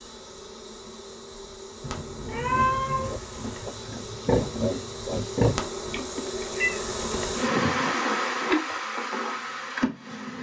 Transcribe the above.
(no speech)